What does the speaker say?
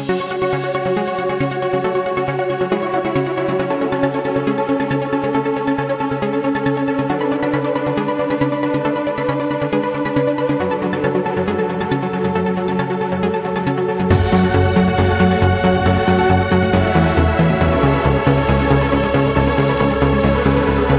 (no speech)